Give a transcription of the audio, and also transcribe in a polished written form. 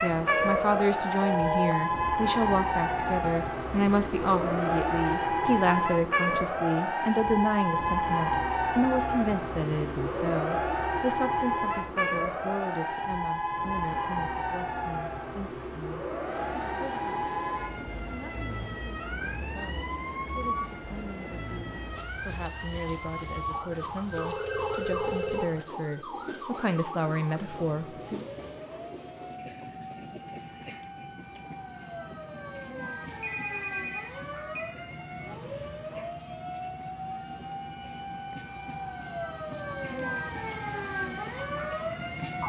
Yes, my father is to join me here. We shall walk back together, and I must be off immediately." He laughed rather consciously, and though denying the sentiment, Emma was convinced that it had been so. The substance of this letter was forwarded to Emma in a note from Mrs. Weston, instantly. Mrs. Woodhouse, thinking nothing would happen to prevent her going, what a disappointment it would be! Perhaps he merely brought it as a sort of symbol, suggested Mr. Beresford. A kind of flowery metaphor.